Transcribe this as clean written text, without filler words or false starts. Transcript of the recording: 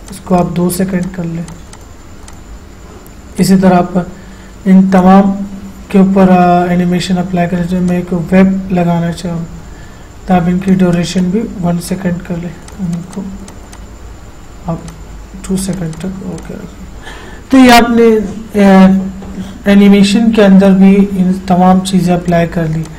इसको आप 2 सेकंड कर लें। इसी तरह आप इन तमाम के ऊपर एनिमेशन अप्लाई करें। जो मैं एक वेब लगाना चाहूँ तो आप इनकी ड्यूरेशन भी 1 सेकंड कर लें, इनको आप 2 सेकंड तक ओके रखें। तो ये आपने एनिमेशन के अंदर भी इन तमाम चीज़ें अप्लाई कर ली।